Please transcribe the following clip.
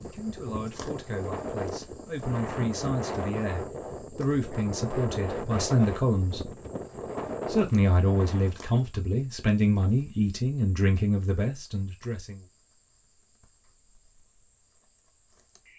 It came to a large portico-like place, open on 3 sides to the air, the roof being supported by slender columns. Certainly I had always lived comfortably, spending money, eating and drinking of the best, and dressing